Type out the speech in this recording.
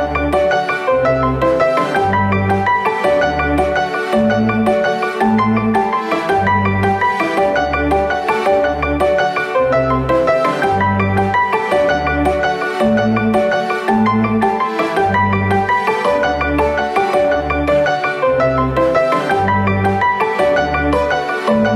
(no speech)